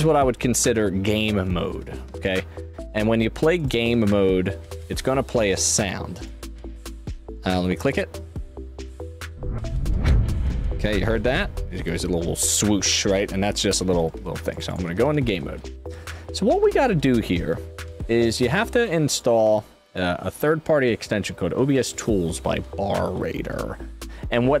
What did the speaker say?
what I would consider game mode, okay? And when you play game mode, it's going to play a sound. Let me click it. Okay, you heard that? It goes a little swoosh, right? And that's just a little thing. So I'm going to go into game mode. So what we got to do here is you have to install a third-party extension called OBS Tools by BarRaider. And what